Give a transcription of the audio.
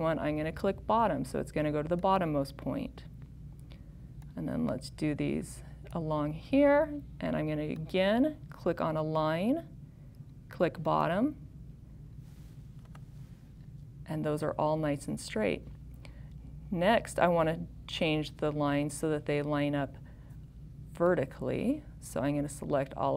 one, I'm going to click bottom, so it's going to go to the bottommost point. And then let's do these along here, and I'm going to again click on a line, click bottom, and those are all nice and straight. Next, I want to change the lines so that they line up vertically, so I'm going to select all